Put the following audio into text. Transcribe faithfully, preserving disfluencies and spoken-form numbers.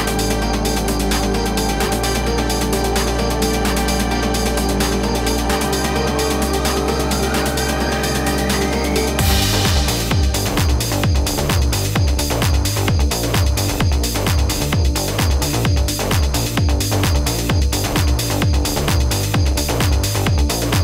(no speech)